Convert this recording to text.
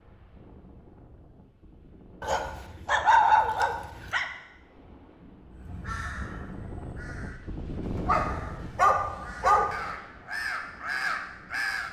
(no speech)